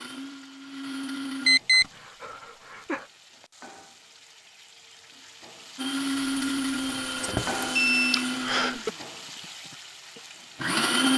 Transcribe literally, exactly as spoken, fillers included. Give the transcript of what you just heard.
(no speech)